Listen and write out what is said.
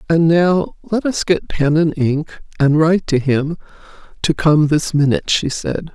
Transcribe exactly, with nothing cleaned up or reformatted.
And now let us get pen and ink and write to him to come this minute, she said.